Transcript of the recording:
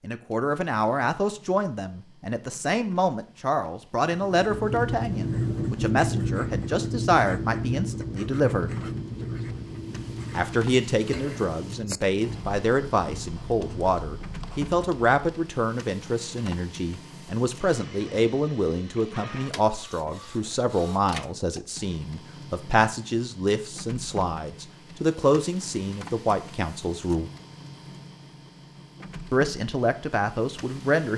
In a quarter of an hour, Athos joined them, and at the same moment Charles brought in a letter for D'Artagnan, which a messenger had just desired might be instantly delivered. After he had taken their drugs and bathed by their advice in cold water, he felt a rapid return of interest and energy, and was presently able and willing to accompany Ostrog through several miles, as it seemed, of passages, lifts, and slides, to the closing scene of the White Council's rule. The intellect of Athos would render